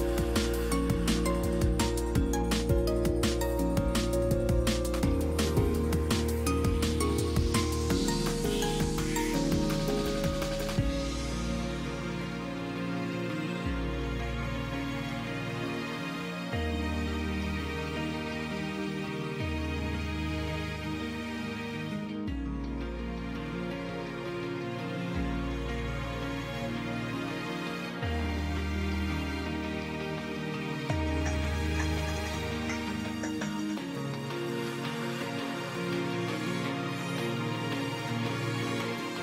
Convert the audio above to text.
(no speech)